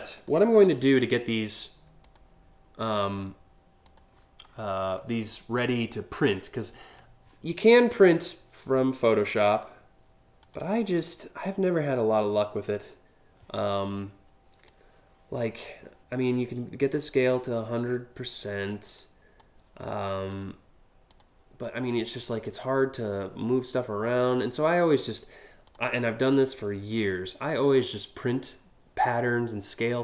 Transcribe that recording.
What I'm going to do to get these ready to print, because you can print from Photoshop, but I've never had a lot of luck with it. Like, I mean, you can get the scale to 100%, but I mean, it's just like, it's hard to move stuff around. And so I always just, and I've done this for years, I always just print patterns and scale